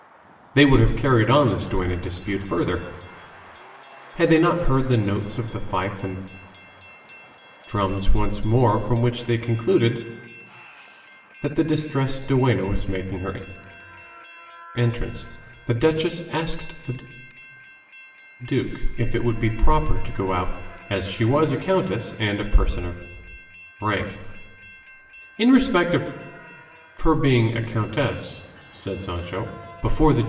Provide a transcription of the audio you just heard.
They would have carried on this Duenna dispute further, had they not heard the notes of the fife and drums once more, from which they concluded that the distressed Duenna was making her entrance. The Duchess asked the Duke if it would be proper to go out, as she was a countess and a person of rank. "In respect of her being a countess," said Sancho, "before the